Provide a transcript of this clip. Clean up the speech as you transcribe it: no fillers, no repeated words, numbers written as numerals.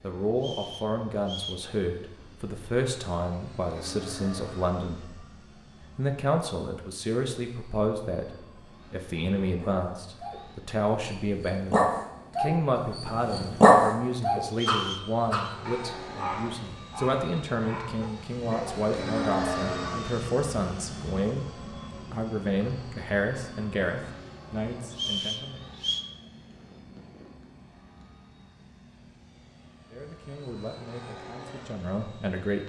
The roar of foreign guns was heard for the first time by the citizens of London. In the council it was seriously proposed that, if the enemy advanced, the tower should be abandoned. The king might be pardoned for amusing his leader with wine, wit, and beauty. So at the interment came King Lot's wife Nargasa and her 4 sons, Gawain, Agravain, Gaheris, and Gareth, knights and gentlemen. There the king would let make a council general and a great